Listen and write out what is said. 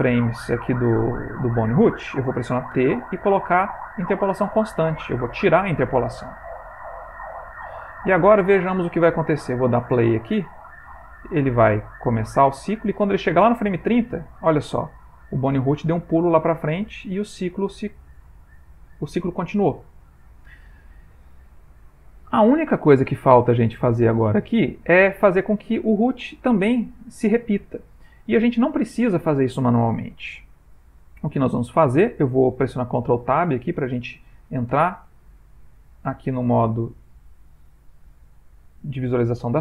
frames aqui do Bonnie Root, eu vou pressionar T e colocar interpolação constante. Eu vou tirar a interpolação. E agora vejamos o que vai acontecer. Eu vou dar play aqui. Ele vai começar o ciclo e quando ele chegar lá no frame 30, olha só, o Bonnie Root deu um pulo lá para frente e o ciclo continuou. A única coisa que falta a gente fazer agora aqui é fazer com que o root também se repita. E a gente não precisa fazer isso manualmente. O que nós vamos fazer, eu vou pressionar Ctrl Tab aqui para a gente entrar aqui no modo de visualização da